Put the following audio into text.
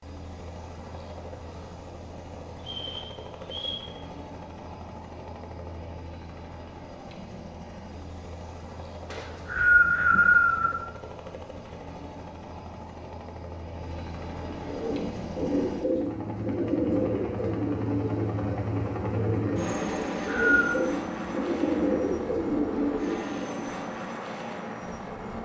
(no speech)